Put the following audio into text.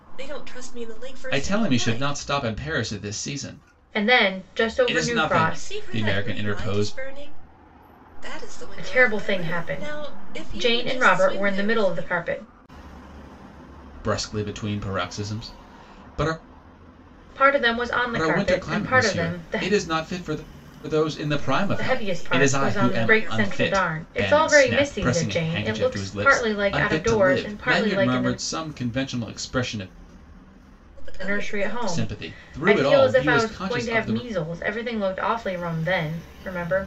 They don't trust me in the lake for a I tell him he should not stop in Paris at this season. And then, just over New Cross, the American interposed. A terrible thing happened. Jane and Robert were in the middle of the carpet. Brusquely between paroxysms. Part of them was on the carpet, and part of them... It is not fit for those in the prime of health. The heaviest part was on the great central darn. It's all very misty, said Jane. It looks partly like out of doors, and partly like in the... some conventional expression of the nursery at home. Sympathy. I feel as if I was going to have measles. Everything looked awfully rum then, remember?